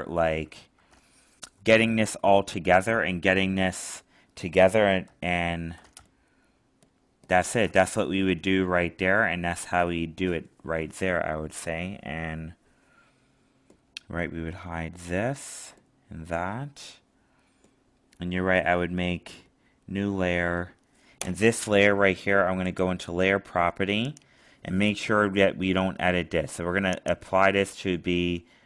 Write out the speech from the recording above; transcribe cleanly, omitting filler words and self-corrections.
like getting this all together and getting this together, and that's it. That's what we would do right there, and that's how we do it right there, I would say. And right, we would hide this and that, and you're right, I would make new layer, and this layer right here, I'm going to go into layer property and make sure that we don't edit this. So we're going to apply this to be